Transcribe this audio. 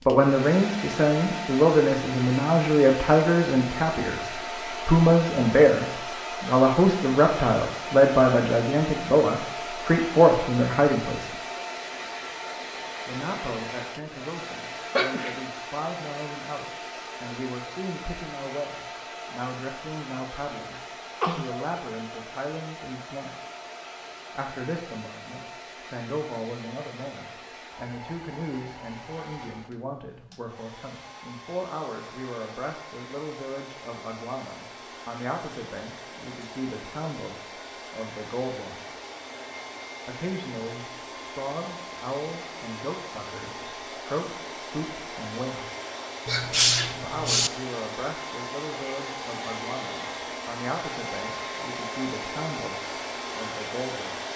But when the rains descend, the wilderness is a menagerie of tigers and tapirs, pumas and bears, while a host of reptiles, led by the gigantic boa, creep forth from their hiding places. The Napo at Santa Rosa runs at least 5 miles an hour, and we were soon picking our way, now drifting, now paddling, through a labyrinth of islands and snags. After this bombardment, Sandoval was another man, and the 2 canoes and 4 Indians we wanted were forthcoming. In 4 hours we were abreast the little village of Aguano. On the opposite bank we could see the townboats of the gold rush. Occasionally, frogs, owls, and goat-suckers croaked, hooped, and wailed. For hours we were abreast the little village of Aguano. On the opposite bank we could see the townboats of the gold rush.